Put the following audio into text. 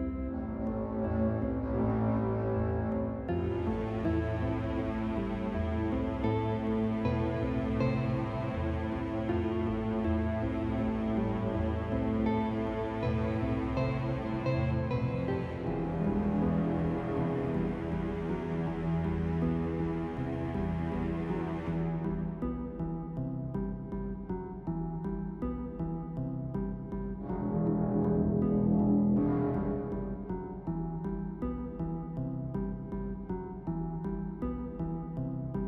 (no speech)